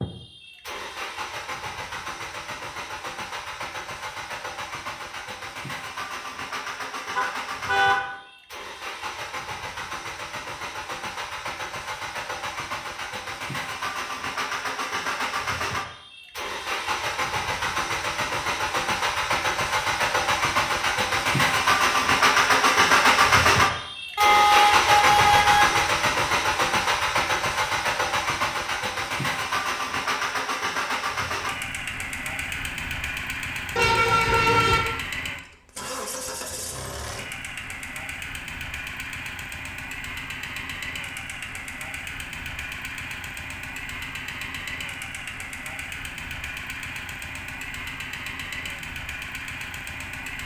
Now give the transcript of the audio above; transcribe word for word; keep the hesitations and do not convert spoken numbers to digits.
(no speech)